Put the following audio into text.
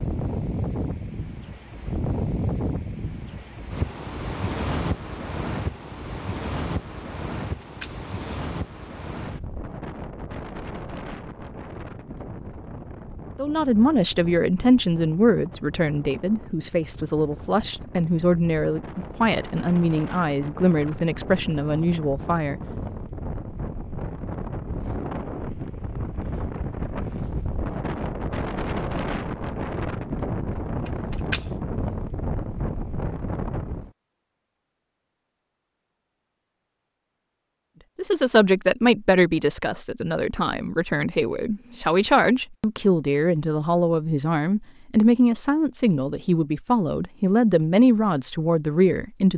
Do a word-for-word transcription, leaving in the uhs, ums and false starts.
"Though not admonished of your intentions in words," returned David, whose face was a little flushed, and whose ordinarily quiet and unmeaning eyes glimmered with an expression of unusual fire. "This is a subject that might better be discussed at another time," returned Heyward. "Shall we charge?" Killdeer into the hollow of his arm, and making a silent signal that he would be followed, he led them many rods toward the rear, into